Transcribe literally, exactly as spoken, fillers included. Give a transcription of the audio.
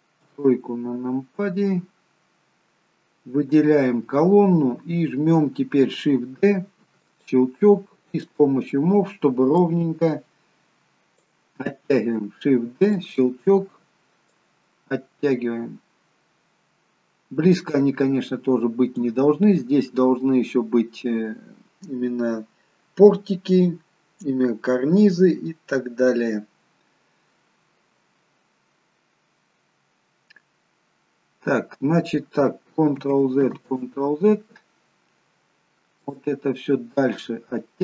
тройку на нампаде. Выделяем колонну и жмем теперь Shift D, щелчок, и с помощью мов, чтобы ровненько оттягиваем. Shift D, щелчок, оттягиваем. Близко они, конечно, тоже быть не должны. Здесь должны еще быть именно портики, именно карнизы и так далее. Так, значит так, контрол зет, контрол зет. Вот это все дальше оттягиваем.